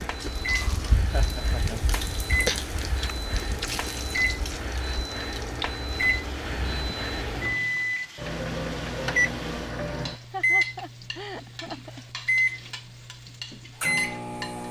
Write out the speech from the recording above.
(no speech)